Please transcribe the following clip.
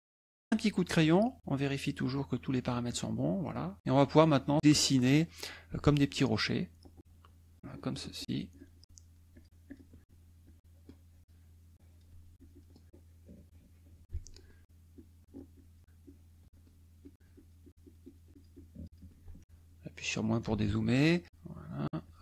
Un petit coup de crayon, on vérifie toujours que tous les paramètres sont bons, voilà. Et on va pouvoir maintenant dessiner comme des petits rochers, comme ceci. Appuie sur moins pour dézoomer, voilà.